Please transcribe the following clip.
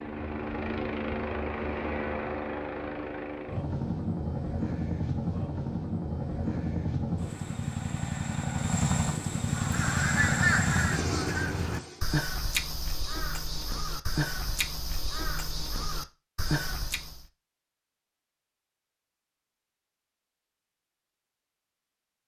(no speech)